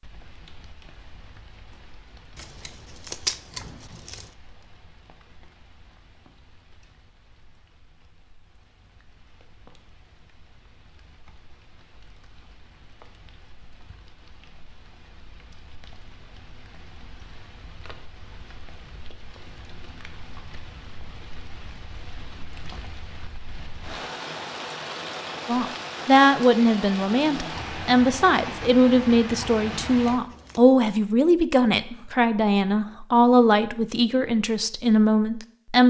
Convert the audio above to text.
Well, that wouldn't have been romantic. And besides, it would have made the story too long. "Oh, have you really begun it?" cried Diana, all alight with eager interest in a moment. And